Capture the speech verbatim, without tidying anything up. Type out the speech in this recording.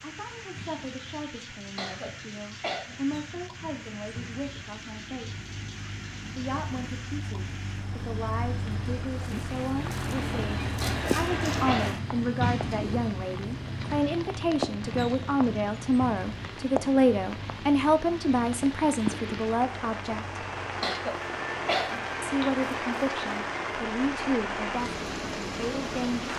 I found myself with a sharpish feeling when I got to you, when my first husband laid his wish across my face. The yacht went to pieces, but the lives and diggers and so on were saved. I was in honor, in regard to that young lady, by an invitation to go with Armadale tomorrow to the Toledo and help him to buy some presents for the beloved object. See whether the conviction that we two were destined for fatal danger